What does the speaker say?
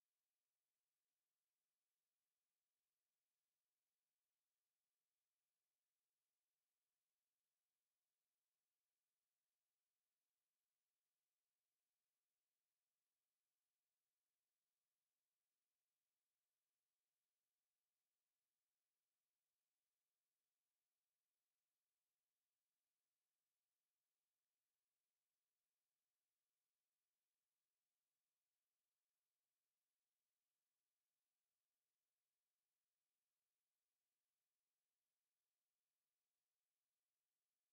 (no speech)